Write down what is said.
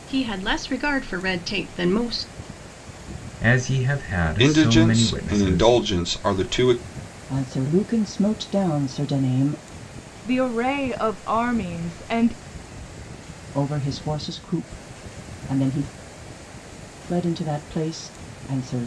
He had less regard for red tape than most. As ye have had indigence so many witnesses. And indulgence are the two. And Sir Lucan smote down Sir Daname. The array of armies and over his horse's croup, and then he fled into that place, and Sir